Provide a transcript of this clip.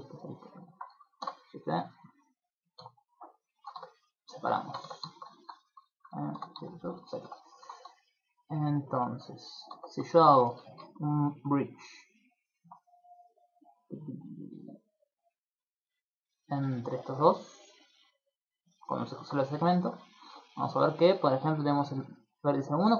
Separamos. Entonces, si yo hago un bridge entre estos dos, cuando se fusiona el segmento, vamos a ver que, por ejemplo, tenemos el vértice 1